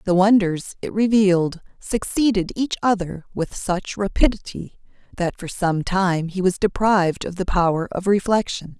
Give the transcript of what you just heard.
The wonders it revealed succeeded each other with such rapidity that for some time he was deprived of the power of reflection.